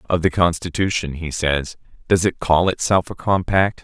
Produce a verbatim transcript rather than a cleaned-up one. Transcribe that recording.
of the Constitution, he says. Does it call itself a compact?